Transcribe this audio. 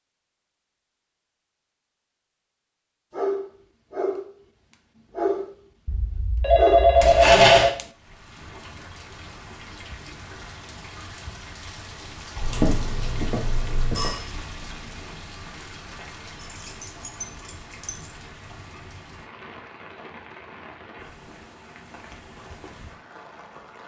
(no speech)